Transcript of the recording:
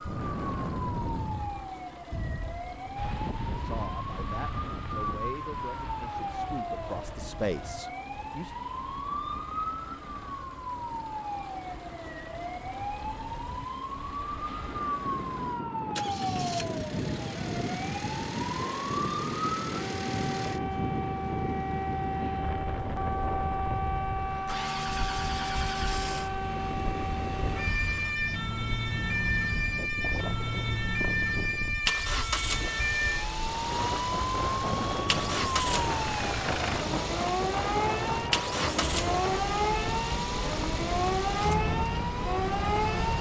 Saw by that the wave of recognition sweep across the space.